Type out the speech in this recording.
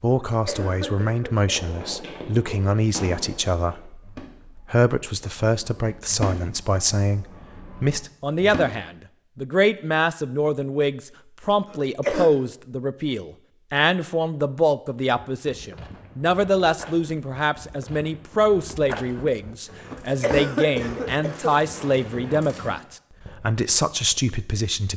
4 castaways remained motionless, looking uneasily at each other. Herbert was the first to break the silence by saying, On the other hand, the great mass of Northern Whigs promptly opposed the repeal, and formed the bulk of the opposition, nevertheless losing perhaps as many pro-slavery Whigs as they gained anti-slavery Democrats. And it's such a stupid position to